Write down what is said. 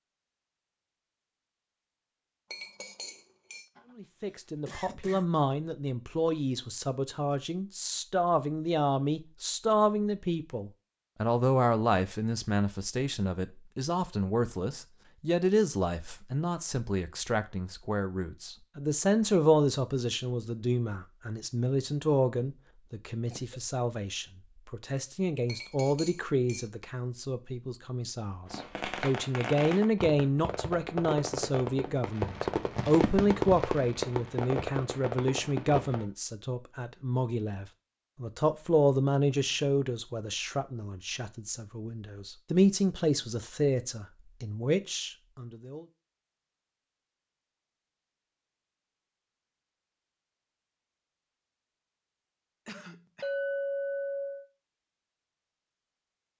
Firmly fixed in the popular mind that the employees were sabotaging, starving the army, starving the people. And although our life in this manifestation of it is often worthless, yet it is life, and not simply extracting square roots. At the center of all this opposition was the Duma and its militant organ, the Committee for Salvation, protesting against all the decrees of the Council of People's Commissars, voting again and again not to recognize the Soviet government, openly cooperating with the new counter-revolutionary government set up at Mogilev. On the top floor, the manager showed us where the shrapnel had shattered several windows. The meeting place was a theatre, in which, under the old